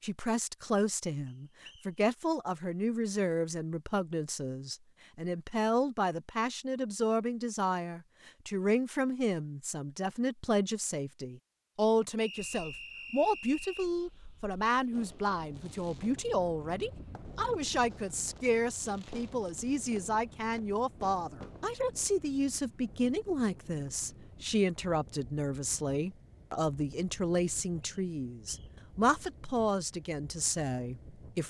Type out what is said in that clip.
She pressed close to him, forgetful of her new reserves and repugnances, and impelled by the passionate, absorbing desire to wring from him some definite pledge of safety. All to make yourself more beautiful for a man who's blind with your beauty already? I wish I could scare some people as easy as I can your father. I don't see the use of beginning like this, she interrupted nervously, of the interlacing trees. Moffat paused again to say, "If